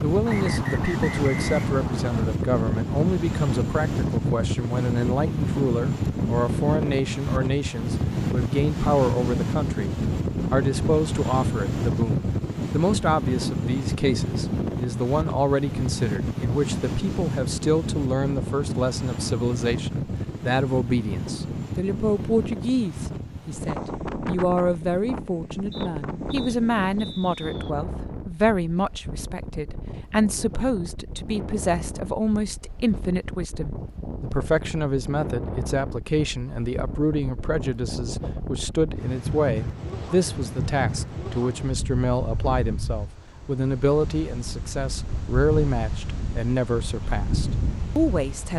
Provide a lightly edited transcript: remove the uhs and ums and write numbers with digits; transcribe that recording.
The willingness of the people to accept representative government only becomes a practical question when an enlightened ruler, or a foreign nation or nations who have gained power over the country, are disposed to offer it the boon. The most obvious of these cases is the one already considered, in which the people have still to learn the first lesson of civilization, that of obedience. "Filippo Portuguese," he said, "you are a very fortunate man." He was a man of moderate wealth, very much respected, and supposed to be possessed of almost infinite wisdom. The perfection of his method, its application, and the uprooting of prejudices which stood in its way, this was the task to which Mr. Mill applied himself, with an ability and success rarely matched and never surpassed. Always tell